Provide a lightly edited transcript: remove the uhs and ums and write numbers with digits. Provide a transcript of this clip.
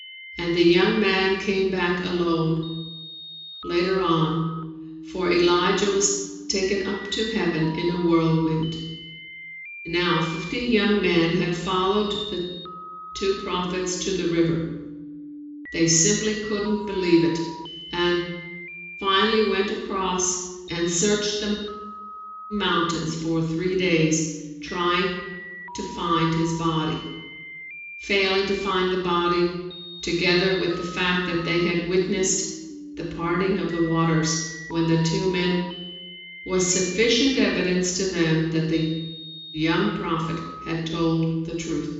And the young man came back alone later on, for Elijah was taken up to heaven in a whirlwind. Now 50 young men had followed the 2 prophets to the river. They simply couldn't believe it, and finally went across and searched the mountains for 3 days, trying to find his body. Failing to find the body, together with the fact that they had witnessed the parting of the waters when the 2 men, was sufficient evidence to them that the young prophet had told the truth.